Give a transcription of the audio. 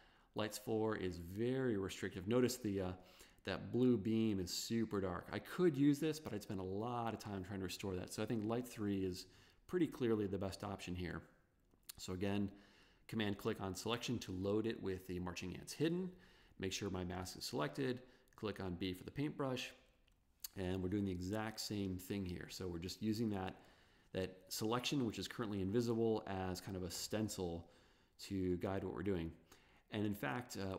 Lights 4 is very restrictive. Notice that blue beam is super dark. I could use this, but I'd spend a lot of time trying to restore that. So I think light 3 is pretty clearly the best option here. So again, command click on selection to load it with the marching ants hidden. Make sure my mask is selected. Click on B for the paintbrush. And we're doing the exact same thing here. So we're just using that selection, which is currently invisible, as kind of a stencil to guide what we're doing. And in fact,